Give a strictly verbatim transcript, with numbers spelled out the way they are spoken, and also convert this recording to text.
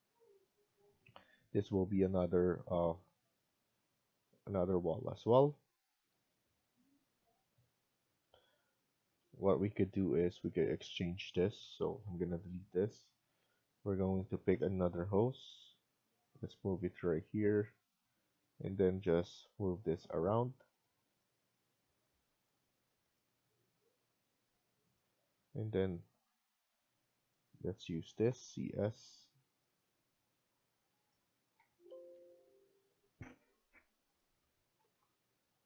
This will be another uh, another wall as well. What we could do is we could exchange this. So I'm gonna delete this. We're going to pick another host. Let's move it right here, and then just move this around. And then let's use this C S.